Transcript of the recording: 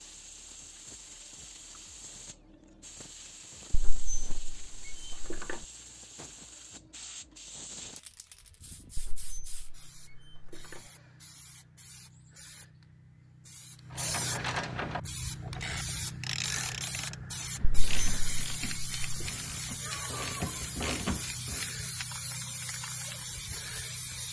(no speech)